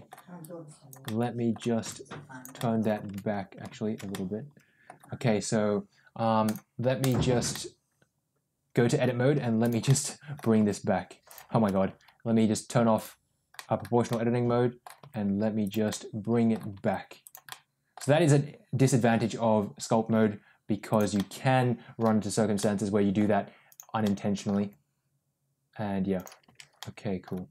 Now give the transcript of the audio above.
Let me just turn that back actually a little bit. Okay, so let me just go to edit mode and let me just bring this back. Oh my god. Let me just turn off proportional editing mode and let me just bring it back. So that is a disadvantage of sculpt mode, because you can run into circumstances where you do that unintentionally. And yeah, okay, cool.